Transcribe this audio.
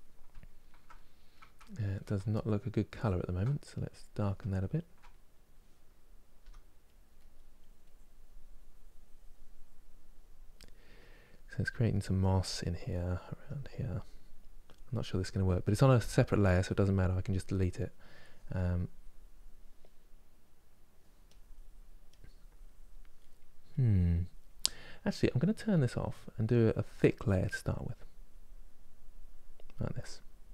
It does not look a good colour at the moment, so let's darken that a bit. So it's creating some moss in here, around here. I'm not sure this is going to work, but it's on a separate layer, so it doesn't matter, I can just delete it. Actually, I'm going to turn this off and do a thick layer to start with, like this.